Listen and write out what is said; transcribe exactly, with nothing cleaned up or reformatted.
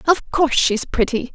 Of course she's pretty.